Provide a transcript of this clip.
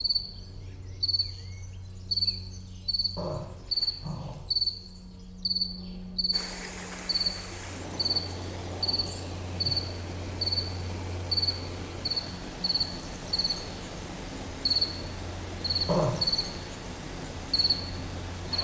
(no speech)